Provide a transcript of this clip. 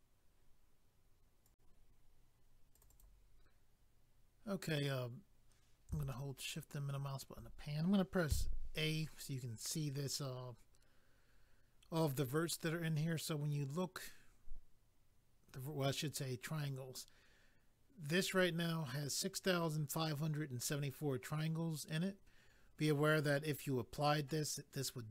Okay, I'm going to hold shift and middle mouse button to pan. I'm going to press A so you can see this, all of the verts that are in here. So when you look, well, I should say triangles. This right now has 6,574 triangles in it. Be aware that if you applied this, this would